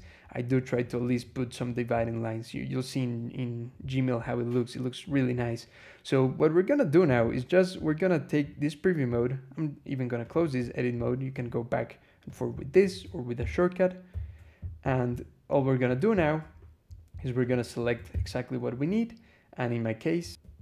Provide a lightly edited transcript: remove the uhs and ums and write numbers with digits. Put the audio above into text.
I do try to at least put some dividing lines. You'll see in Gmail how it looks. It looks really nice. So what we're gonna do now is we're gonna take this preview mode. I'm even gonna close this edit mode. You can go back and forth with this or with a shortcut. And all we're gonna do now is we're gonna select exactly what we need. And in my case,